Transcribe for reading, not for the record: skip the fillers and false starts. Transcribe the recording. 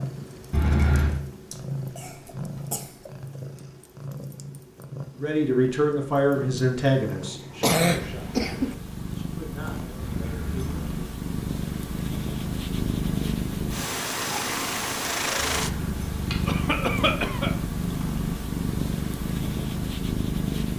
ready to return the fire of his antagonist.